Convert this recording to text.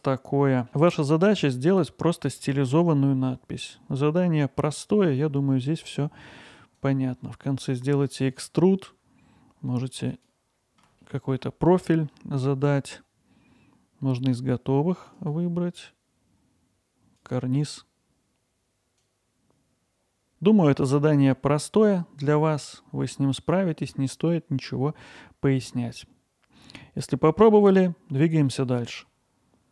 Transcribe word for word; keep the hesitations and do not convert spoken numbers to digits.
такое. Ваша задача сделать просто стилизованную надпись. Задание простое, я думаю, здесь все понятно. В конце сделайте экструд, можете какой-то профиль задать. Можно из готовых выбрать. Карниз. Думаю, это задание простое для вас. Вы с ним справитесь, не стоит ничего пояснять. Если попробовали, двигаемся дальше.